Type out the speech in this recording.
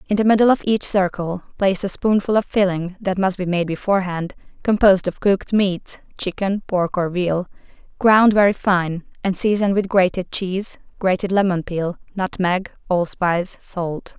In the middle of each circle, place a spoonful of filling that must be made beforehand, composed of cooked meat, chicken, pork or veal, ground very fine, and seasoned with grated cheese, grated lemon peel, nutmeg, allspice, salt.